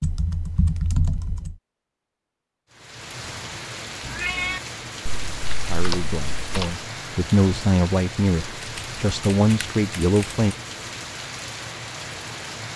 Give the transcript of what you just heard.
Entirely black, with no sign of life near it, just the one straight yellow flame.